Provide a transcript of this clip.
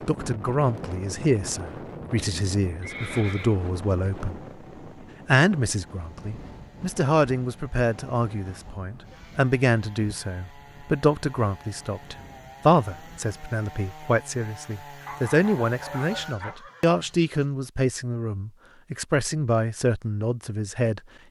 "Dr. Grantley is here, sir," greeted his ears before the door was well open. "And Mrs. Grantley." Mr. Harding was prepared to argue this point, and began to do so, but Dr. Grantley stopped him. "Father," says Penelope quite seriously, "there's only one explanation of it." The Archdeacon was pacing the room, expressing by certain nods of his head